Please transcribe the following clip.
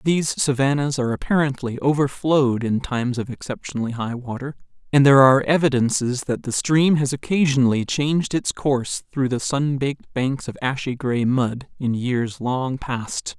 These savannas are apparently overflowed in times of exceptionally high water, and there are evidences that the stream has occasionally changed its course through the sun-baked banks of ashy gray mud in years long past.